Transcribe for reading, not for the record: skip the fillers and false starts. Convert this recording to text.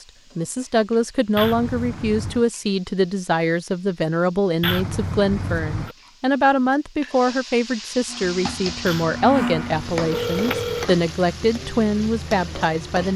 Mrs. Douglas could no longer refuse to accede to the desires of the venerable inmates of Glenfern, and about a month before her favored sister received her more elegant appellations, the neglected twin was baptized by the